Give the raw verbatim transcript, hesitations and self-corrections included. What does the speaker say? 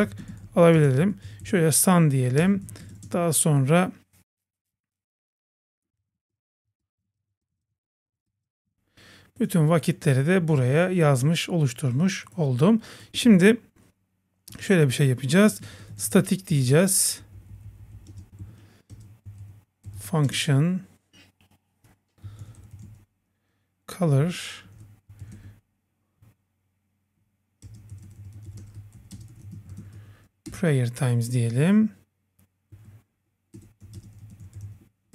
alabilelim. Şöyle sun diyelim. Daha sonra bütün vakitleri de buraya yazmış, oluşturmuş oldum. Şimdi şöyle bir şey yapacağız. Static diyeceğiz. Function color prayer times diyelim.